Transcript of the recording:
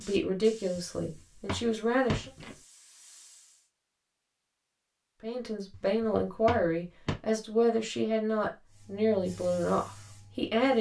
beat ridiculously, and she was ranished. Pennington's banal inquiry as to whether she had not nearly blown off. He added